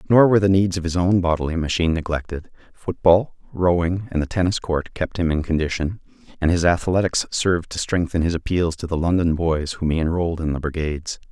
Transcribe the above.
Nor were the needs of his own bodily machine neglected. Football, rowing, and the tennis court kept him in condition, and his athletics served to strengthen his appeals to the London boys whom he enrolled in the brigades.